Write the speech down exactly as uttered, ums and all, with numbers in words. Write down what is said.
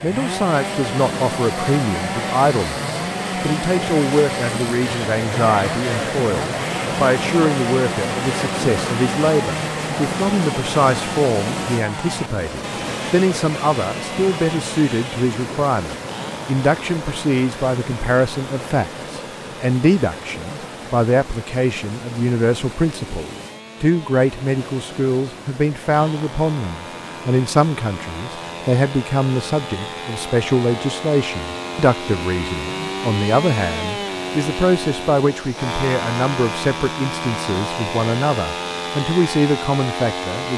Mental science does not offer a premium for idleness, but it takes all work out of the region of anxiety and toil by assuring the worker of the success of his labour, if not in the precise form he anticipated, then in some other still better suited to his requirement. Induction proceeds by the comparison of facts, and deduction by the application of universal principles. Two great medical schools have been founded upon them, and in some countries they have become the subject of special legislation. Deductive reasoning, on the other hand, is the process by which we compare a number of separate instances with one another until we see the common factor